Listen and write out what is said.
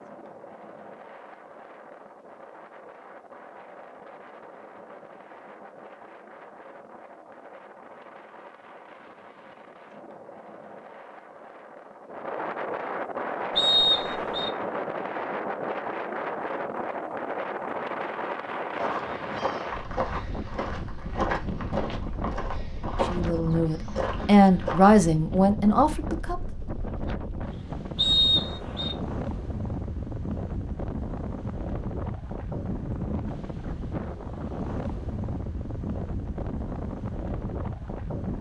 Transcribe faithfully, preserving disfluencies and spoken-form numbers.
She little knew it, and, rising, went and offered the cup.